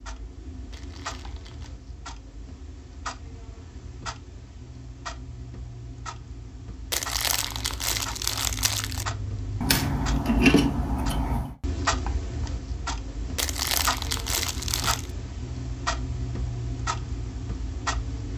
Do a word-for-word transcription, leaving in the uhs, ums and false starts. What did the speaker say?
(no speech)